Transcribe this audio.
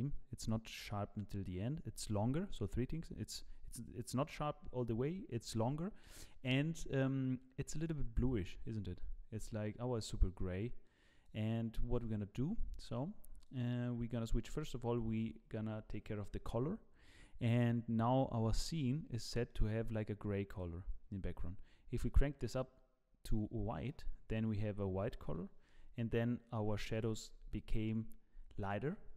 It's not sharp until the end. It's longer. So 3 things. It's not sharp all the way. It's longer, and it's a little bit bluish, isn't it? It's like our super gray. And what we're gonna do? So we're gonna switch. First of all, we're gonna take care of the color, and now our scene is set to have like a gray color in the background. If we crank this up to white, then we have a white color, and then our shadows became lighter.